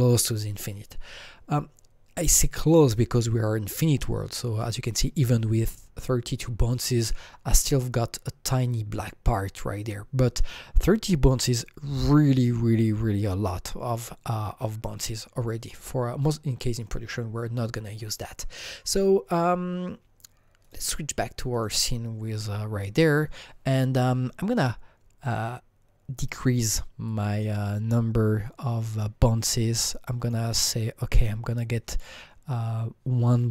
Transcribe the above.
close to the infinite. I say close because we are infinite world, so as you can see, even with 32 bounces, I still got a tiny black part right there. But 30 bounces really a lot of bounces already. For most in case in production, we're not gonna use that. So let's switch back to our scene with right there, and I'm gonna decrease my number of bounces. I'm gonna say, okay, I'm gonna get 1